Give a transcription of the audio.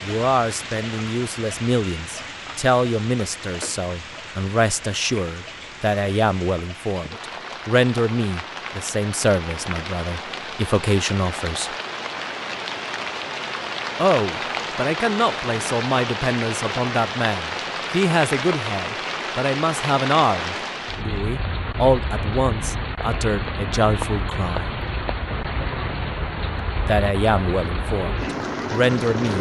You are spending useless millions. Tell your ministers so, and rest assured that I am well informed. Render me the same service, my brother, if occasion offers. Oh, but I cannot place all my dependence upon that man. He has a good head, but I must have an arm. Louis, all at once, uttered a joyful cry. That I am well informed. Render me